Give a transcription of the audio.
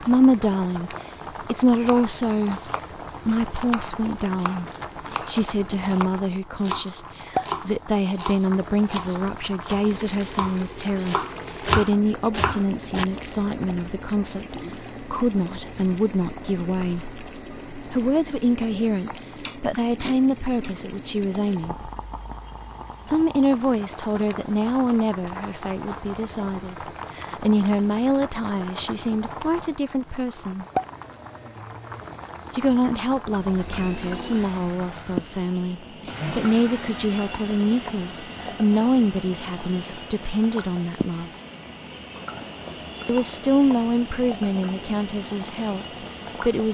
Mama, darling, it's not at all so. My poor sweet darling, she said to her mother, who, conscious that they had been on the brink of a rupture, gazed at her son with terror, but in the obstinacy and excitement of the conflict could not and would not give way. Her words were incoherent, but they attained the purpose at which she was aiming. Some inner voice told her that now or never her fate would be decided, and in her male attire she seemed quite a different person. You could not help loving the Countess and the whole Rostov family, but neither could you help loving Nicholas and knowing that his happiness depended on that love. There was still no improvement in the Countess's health, but it was